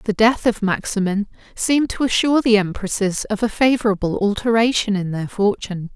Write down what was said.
The death of Maximin seemed to assure the empresses of a favourable alteration in their fortune.